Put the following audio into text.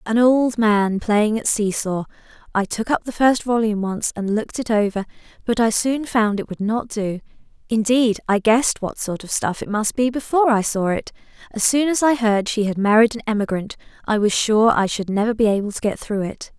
An old man playing at seesaw. I took up the first volume once and looked it over, but I soon found it would not do. Indeed, I guessed what sort of stuff it must be before I saw it. As soon as I heard she had married an emigrant, I was sure I should never be able to get through it.